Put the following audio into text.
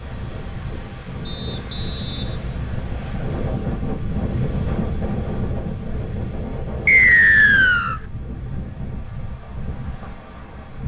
(no speech)